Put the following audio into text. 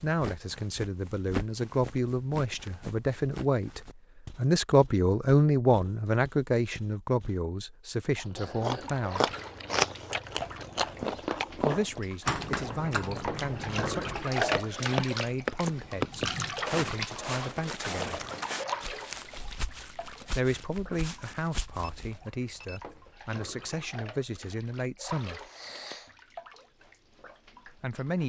Now let us consider the balloon as a globule of moisture of a definite weight, and this globule only one of an aggregation of globules sufficient to form a cloud. For this reason it is valuable for planting in such places as newly made pond heads, helping to tie the bank together. There is probably a house party at Easter and a succession of visitors in the late summer, and for many